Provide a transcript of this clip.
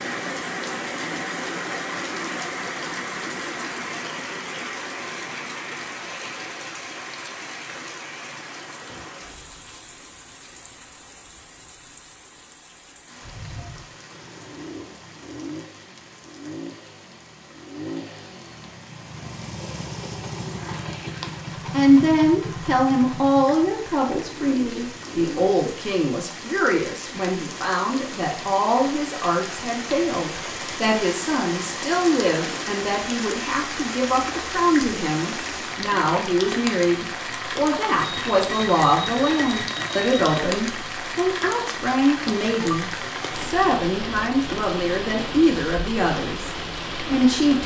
And then tell him all your troubles freely." The old king was furious when he found that all his arts had failed, that his son still lived, and that he would have to give up the crown to him now he was married, for that was the law of the land. Split it open, and out sprang a maiden 7 times lovelier than either of the others, and she